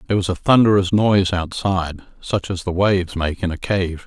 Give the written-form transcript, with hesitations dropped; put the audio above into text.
There was a thunderous noise outside, such as the waves make in a cave.